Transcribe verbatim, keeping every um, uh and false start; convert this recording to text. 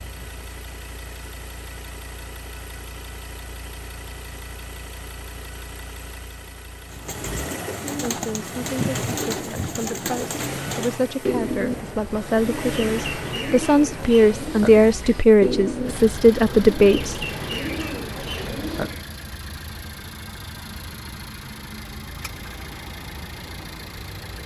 From the price of such a character as Mademoiselle de Courteheuse, the sons of peers and the heirs to peerages assisted at the debates.